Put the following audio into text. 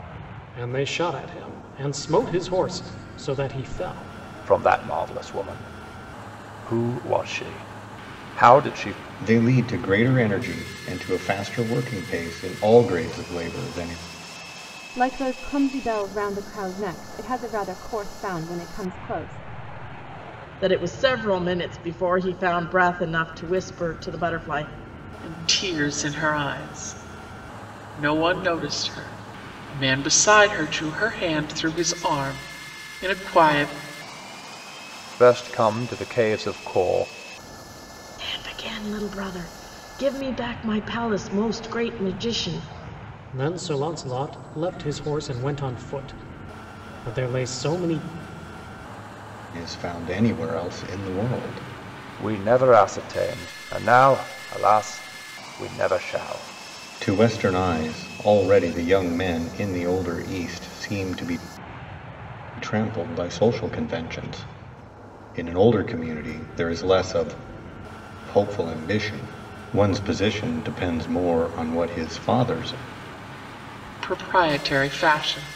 And they shot at him, and smote his horse, so that he fell. From that marvelous woman, who was she? How did she? They lead to greater energy and to a faster working pace in all grades of labor than in... Like those clumsy bells round the crow's neck, it has a rather coarse sound when it comes close. That it was several minutes before he found breath enough to whisper to the butterfly. And tears in her eyes. No one noticed her. A man beside her drew her hand through his arm in a quiet... Best come to the caves of Kor. And again, little brother, give me back my palace, most great magician. Then Sir Launcelot left his horse and went on foot. But there lay so many... is found anywhere else in the world. We never ascertained, and now, alas, we never shall. To Western eyes, already the young men in the older East seem to be trampled by social conventions. In an older community, there is less of hopeful ambition. One's position depends more on what his fathers are. Proprietary fashion.